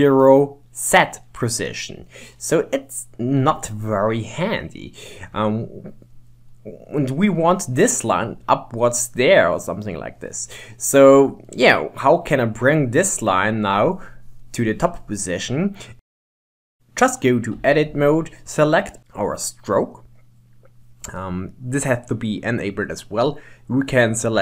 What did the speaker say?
set position. So it's not very handy. And we want this line upwards there or something like this. So yeah, how can I bring this line now to the top position? Just go to edit mode, select our stroke. This has to be enabled as well. We can select